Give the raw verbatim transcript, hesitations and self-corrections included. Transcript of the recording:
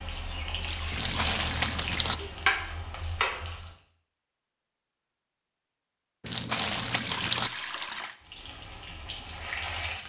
(no speech)